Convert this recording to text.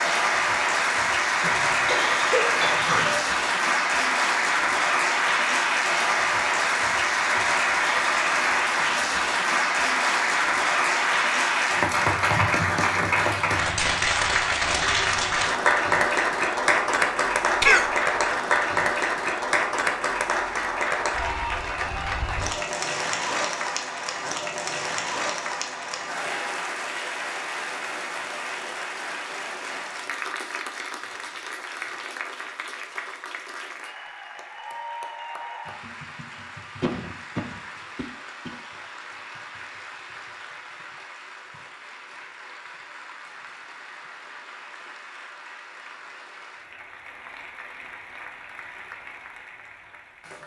(no speech)